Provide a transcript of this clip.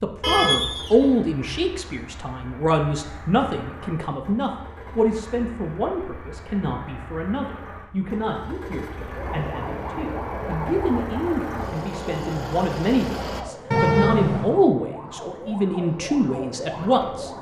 The proverb, old in Shakespeare's time, runs, "Nothing can come of nothing. What is spent for one purpose cannot be for another. You cannot eat your cake and have it too. A given income can be spent in one of many ways, but not in all ways, or even in two ways at once.